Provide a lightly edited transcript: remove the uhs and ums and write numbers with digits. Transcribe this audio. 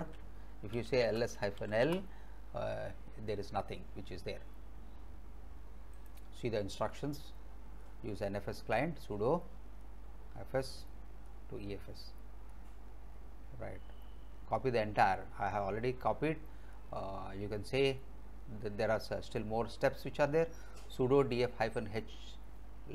if you say ls hyphen l, there is nothing which is there. See the instructions. Use nfs client sudo fs to efs, right. Copy the entire. I have already copied. You can say that there are still more steps which are there. Sudo df hyphen h